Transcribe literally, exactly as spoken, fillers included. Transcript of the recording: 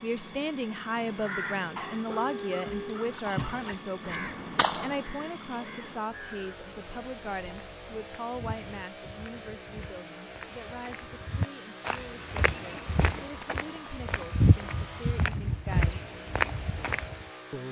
We are standing high above the ground, in the loggia into which our apartments open, and I point across the soft haze of the public gardens to a tall white mass of university buildings that rise with a free and furious gesture, with its saluting pinnacles against the clear evening sky.